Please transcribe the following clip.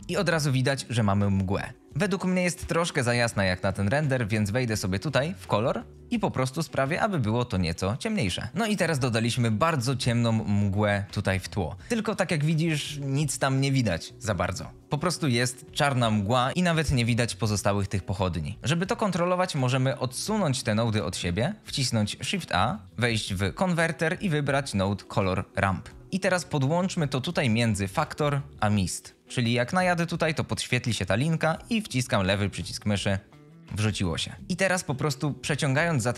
I od razu widać, że mamy mgłę. Według mnie jest troszkę za jasna jak na ten render, więc wejdę sobie tutaj w kolor i po prostu sprawię, aby było to nieco ciemniejsze. No i teraz dodaliśmy bardzo ciemną mgłę tutaj w tło. Tylko tak jak widzisz, nic tam nie widać za bardzo. Po prostu jest czarna mgła i nawet nie widać pozostałych tych pochodni. Żeby to kontrolować, możemy odsunąć te nody od siebie, wcisnąć Shift A, wejść w konwerter i wybrać node Color Ramp. I teraz podłączmy to tutaj między Factor a Mist. Czyli jak najadę tutaj, to podświetli się ta linka i wciskam lewy przycisk myszy. Wrzuciło się. I teraz po prostu przeciągając za